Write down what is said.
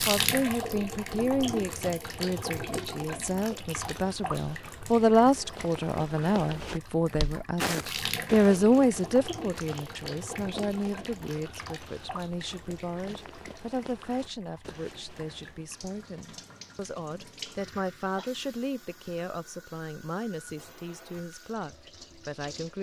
After had been preparing the exact words of which he assailed Mr. Butterwell for the last quarter of an hour before they were uttered. There is always a difficulty in the choice, not only of the words with which money should be borrowed, but of the fashion after which they should be spoken. It was odd that my father should leave the care of supplying my necessities to his clerk, but I concluded